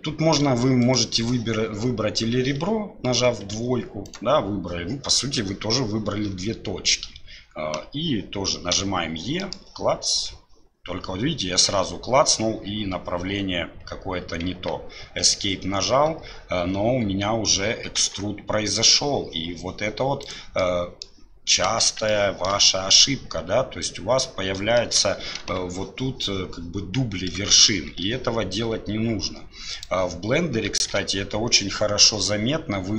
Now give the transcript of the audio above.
Тут вы можете выбрать или ребро, нажав двойку, да, выбрали. Ну, по сути, вы тоже выбрали 2 точки. И тоже нажимаем Е, клац. Только вот видите, я сразу клацнул и направление какое-то не то. Escape нажал, но у меня уже экструд произошел. И вот это вот частая ваша ошибка, да, то есть у вас появляется вот тут как бы дубли вершин, и этого делать не нужно. В блендере, кстати, это очень хорошо заметно. Вы